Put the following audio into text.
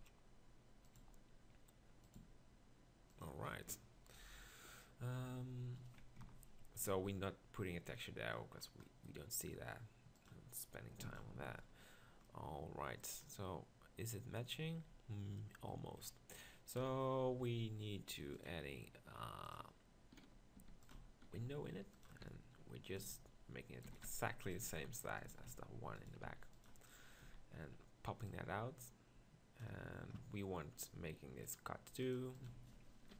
All right. So we're not putting a texture there because we don't see that. I'm spending time on that. All right. So is it matching? Almost. So we need to add a window in it, and we're just making it exactly the same size as the one in the back, and popping that out. And we want making this cut to